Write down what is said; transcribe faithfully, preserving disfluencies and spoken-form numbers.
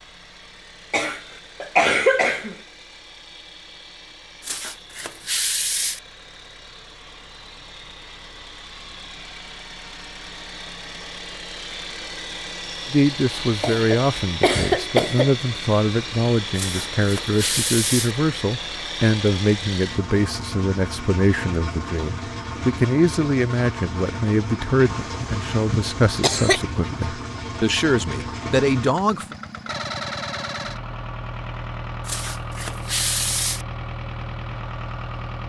Indeed, this was very often the case, but none of them thought of acknowledging this characteristic as universal, and of making it the basis of an explanation of the dream. We can easily imagine what may have deterred them, and shall discuss it subsequently. Assures me that a dog...